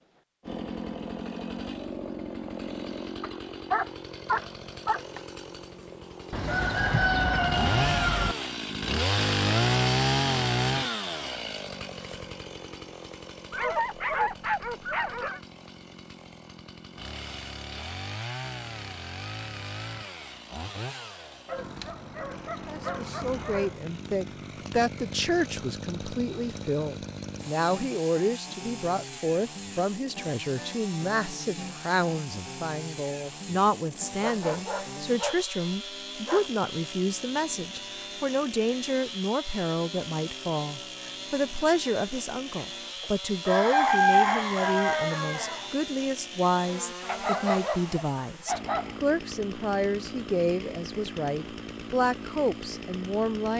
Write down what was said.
Was so great and thick that the church was completely filled. Now he orders to be brought forth from his treasure 2 massive crowns of fine gold. Notwithstanding, Sir Tristram would not refuse the message, for no danger nor peril that might fall, for the pleasure of his uncle. But to go he made him ready in the most goodliest wise that might be devised. Clerks and criers he gave, as was right, black copes and warm